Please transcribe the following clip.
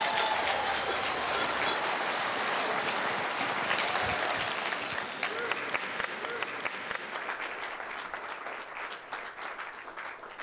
(no speech)